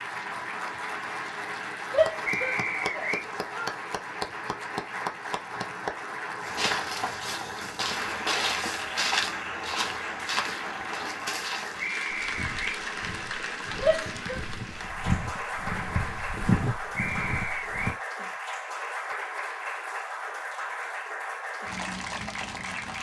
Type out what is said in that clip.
(no speech)